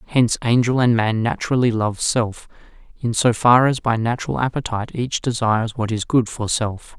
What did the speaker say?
Hence, angel and man naturally love self, insofar as by natural appetite each desires what is good for self.